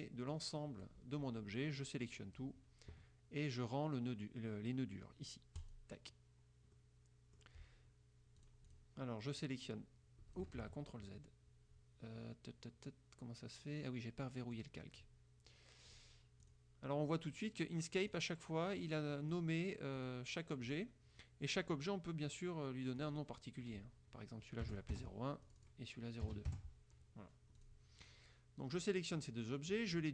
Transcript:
de l'ensemble de mon objet, je sélectionne tout et je rends les nœuds durs ici. Tac. Alors je sélectionne, oups là, CTRL Z. Comment ça se fait? Ah oui, j'ai pas verrouillé le calque. Alors on voit tout de suite que Inkscape, à chaque fois, il a nommé chaque objet. Et chaque objet, on peut bien sûr lui donner un nom particulier. Par exemple, celui-là, je vais l'appeler 01 et celui-là 02. Voilà. Donc je sélectionne ces deux objets, je les